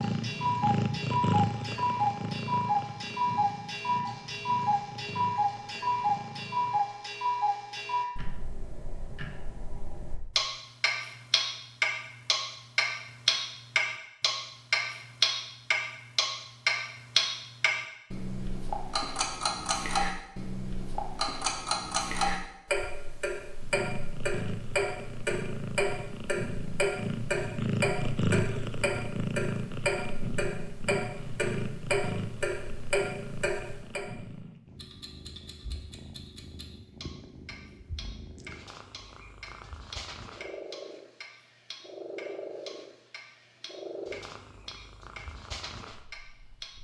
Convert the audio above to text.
(no speech)